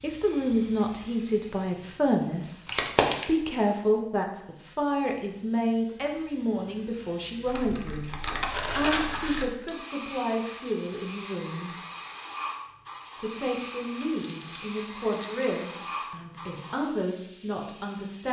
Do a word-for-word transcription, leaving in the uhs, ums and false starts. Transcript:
If the room is not heated by a furnace, be careful that the fire is made every morning before she rises, and keep a good supply of fuel in the room. To take the lead in a quadrille, and if others not understand